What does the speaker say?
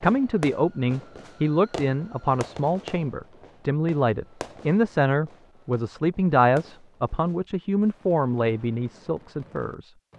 Coming to the opening, he looked in upon a small chamber, dimly lighted. In the center was a sleeping dais, upon which a human form lay beneath silks and furs.